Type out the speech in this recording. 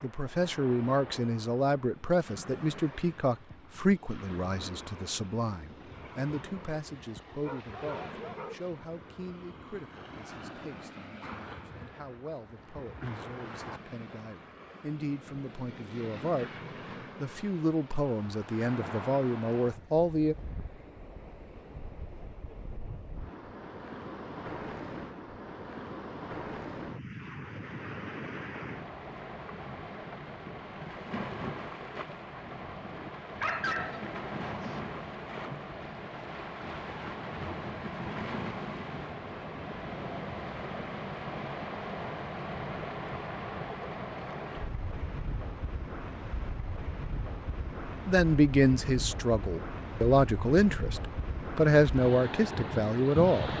The professor remarks in his elaborate preface that Mr. Peacock frequently rises to the sublime, and the two passages quoted above show how keenly critical is his taste in these matters, and how well the poet reserves his panegyric. Indeed, from the point of view of art, the few little poems at the end of the volume are worth all the Then begins his struggle. Theological interest, but has no artistic value at all.